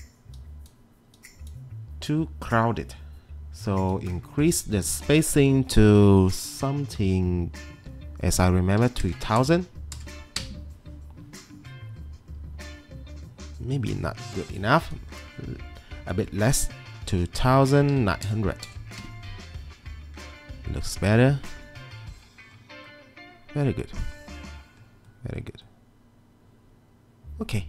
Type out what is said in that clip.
too crowded. So increase the spacing to something, as I remember, 3000. Maybe not good enough. A bit less, 2900. Looks better. Very good. Very good. Okay.